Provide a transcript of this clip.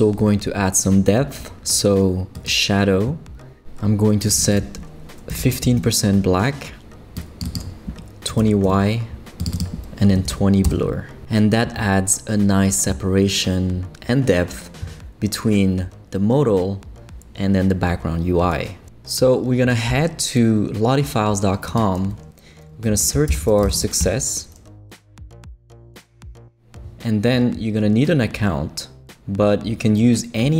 So going to add some depth. So shadow, I'm going to set 15% black, 20 white, and then 20 blur. And that adds a nice separation and depth between the modal and then the background UI. So we're gonna head to lottie-files.com. We're gonna search for Success. And then you're gonna need an account, but you can use any